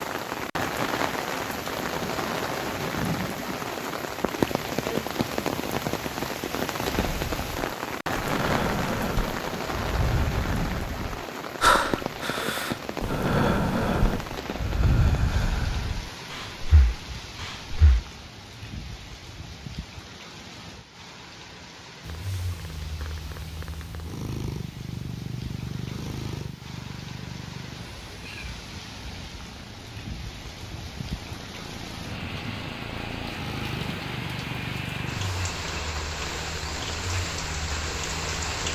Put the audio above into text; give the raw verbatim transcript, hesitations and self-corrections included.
(no speech)